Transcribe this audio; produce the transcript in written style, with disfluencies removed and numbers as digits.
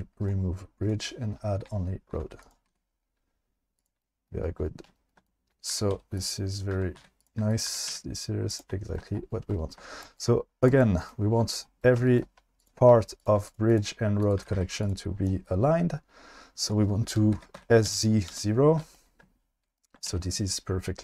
remove bridge and add only road. Very good. So this is very nice. This is exactly what we want. So again, we want every part of bridge and road connection to be aligned. So we want to SZ0. So this is perfectly